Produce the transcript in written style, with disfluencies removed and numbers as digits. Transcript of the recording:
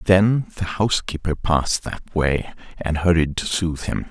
Then the housekeeper passed that way and hurried to soothe him.